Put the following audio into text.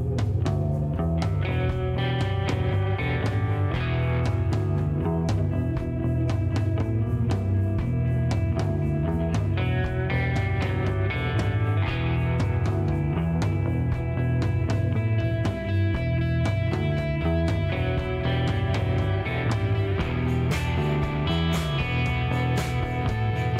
(no speech)